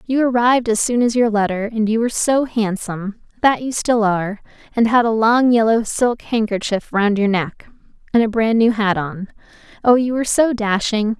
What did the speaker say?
You arrived as soon as your letter, and you were so handsome, that you still are, and had a long yellow silk handkerchief round your neck, and a brand new hat on. Oh, you were so dashing,